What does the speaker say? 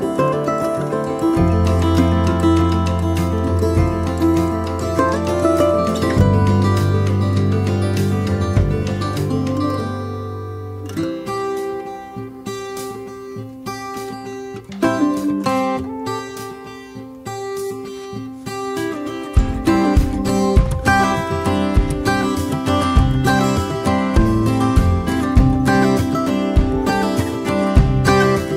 (no speech)